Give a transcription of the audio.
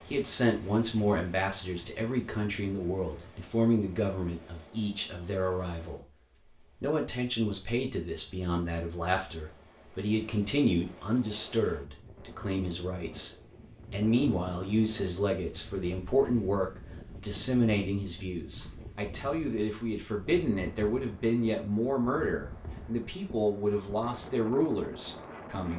He had sent once more ambassadors to every country in the world, informing the government of each of their arrival. No attention was paid to this beyond that of laughter, but he had continued, undisturbed, to claim his rights, and meanwhile use his legates for the important work of disseminating his views. I tell you that if we had forbidden it, there would have been yet more murder, and the people would have lost their rulers,